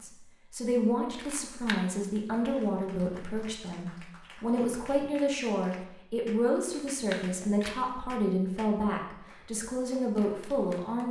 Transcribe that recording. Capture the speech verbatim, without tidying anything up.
so they watched with surprise as the underwater boat approached them. When it was quite near the shore, it rose to the surface and the top parted and fell back, disclosing a boat full of armed